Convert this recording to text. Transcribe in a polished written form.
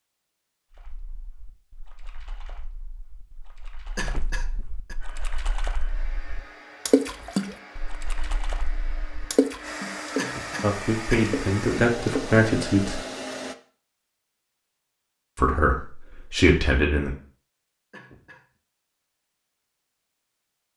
Creeping detective gratitude for her. She attended in the